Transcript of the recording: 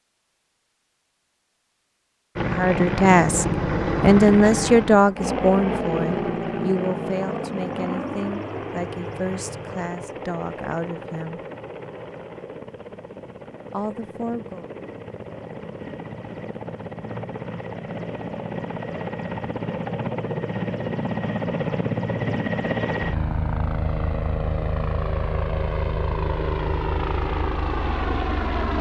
Harder task. And unless your dog is born for it, you will fail to make anything like a first-class dog out of him. All the foregoing.